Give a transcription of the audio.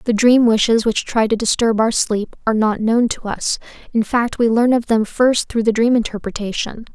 The dream wishes which try to disturb our sleep are not known to us. In fact, we learn of them first through the dream interpretation.